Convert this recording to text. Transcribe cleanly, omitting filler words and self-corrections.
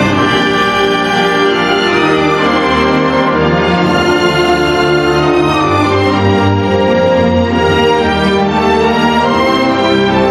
(no speech)